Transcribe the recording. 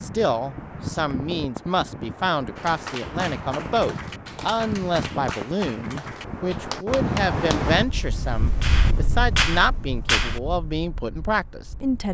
Still, some means must be found to cross the Atlantic on a boat, unless by balloon, which would have been venturesome, besides not being capable of being put in practice.